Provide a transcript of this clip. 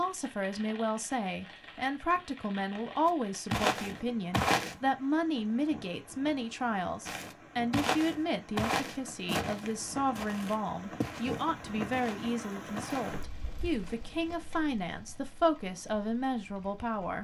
Philosophers may well say, and practical men will always support the opinion, that money mitigates many trials, and if you admit the efficacy of this sovereign balm, you ought to be very easily consoled. You, the king of finance, the focus of immeasurable power.